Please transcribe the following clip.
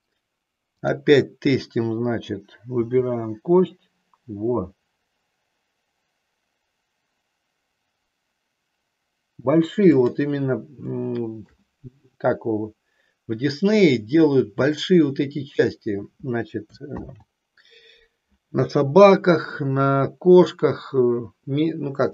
Опять тестим, значит, выбираем кость. Вот. Большие вот именно, как в Диснее делают большие вот эти части, значит, на собаках, на кошках, ну как,